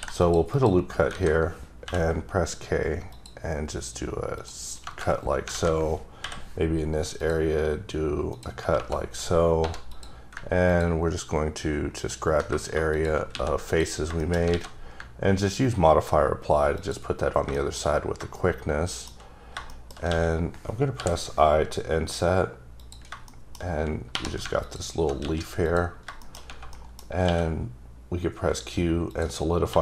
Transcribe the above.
So we'll put a loop cut here and press K and just do a cut like so. Maybe in this area, do a cut like so. And we're just going to just grab this area of faces we made and just use modifier apply to just put that on the other side with the quickness. And I'm going to press I to end set. And we just got this little leaf here. And we could press Q and solidify